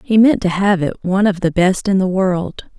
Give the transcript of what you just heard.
He meant to have it one of the best in the world.